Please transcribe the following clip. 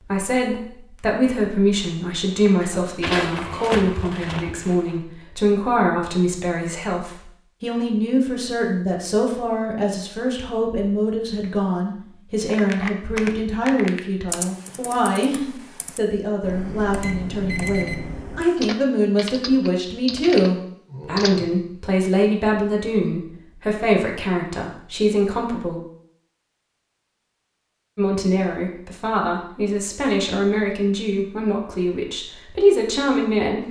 I said that with her permission I should do myself the honour of calling upon her the next morning to inquire after Miss Barry's health. He only knew for certain that so far as his first hope and motives had gone, his errand had proved entirely futile. "Why," said the other, laughing and turning away, "I think the moon must have bewitched me too." Abingdon plays Lady Babbladoon, her favourite character. She is incomparable. Montenero, the father, is a Spanish or American Jew, I'm not clear which, but he's a charming man.